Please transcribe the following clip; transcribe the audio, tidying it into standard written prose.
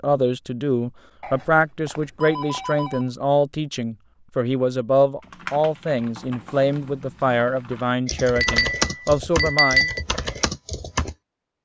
others to do, a practice which greatly strengthens all teaching, for he was above all things inflamed with the fire of divine charity, of sober mind,